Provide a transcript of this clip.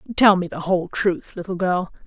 Tell me the whole truth, little girl.